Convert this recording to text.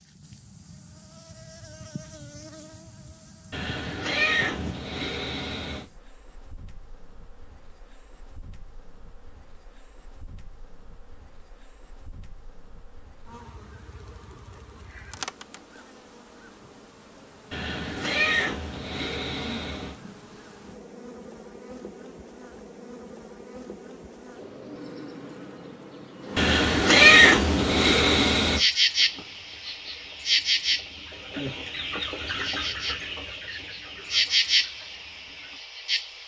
(no speech)